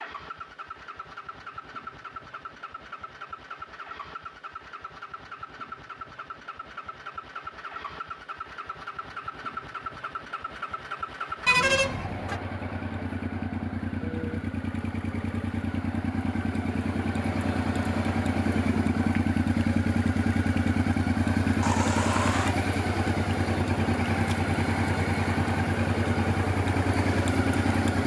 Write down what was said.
(no speech)